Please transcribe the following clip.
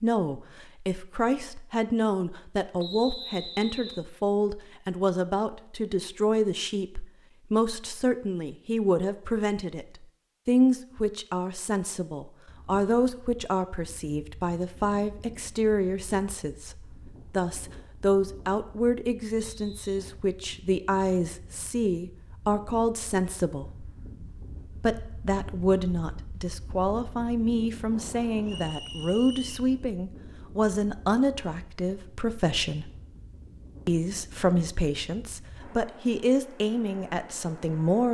No, if Christ had known that a wolf had entered the fold and was about to destroy the sheep, most certainly he would have prevented it. Things which are sensible are those which are perceived by the 5 exterior senses. Thus, those outward existences which the eyes see are called sensible. But that would not disqualify me from saying that road sweeping was an unattractive profession. He's from his patients, but he is aiming at something more